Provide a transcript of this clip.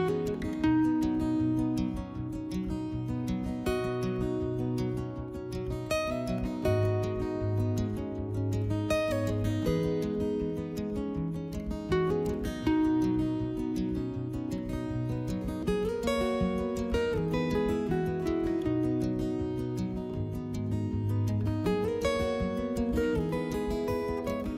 (no speech)